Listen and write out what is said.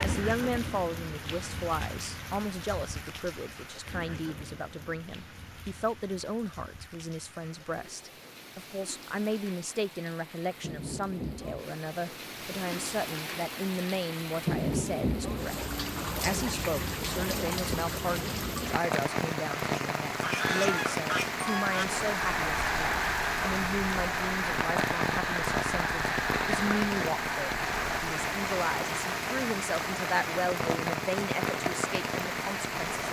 As the young man followed him with wistful eyes, almost jealous of the privilege which his kind deed was about to bring him, he felt that his own heart was in his friend's breast. Of course, I may be mistaken in recollection of some detail or another, but I am certain that in the main what I have said is correct. As he spoke, Sir Nathaniel's mouth hardened, his eyebrows came down to his neck. The lady said, whom I am so happy as to love, and in whom my dreams of lifelong happiness are centered, is Mimi Watford. In his evil eyes, as he threw himself into that well-hole in a vain effort to escape from the consequences